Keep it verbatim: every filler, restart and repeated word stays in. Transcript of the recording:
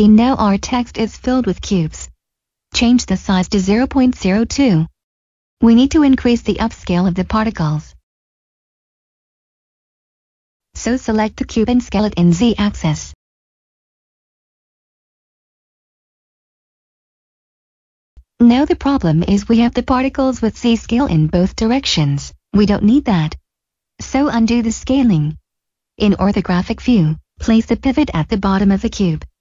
Now our text is filled with cubes. Change the size to zero point zero two. We need to increase the upscale of the particles. So select the cube and scale it in Z-axis. Now the problem is we have the particles with Z-scale in both directions. We don't need that. So undo the scaling. In orthographic view, place the pivot at the bottom of the cube.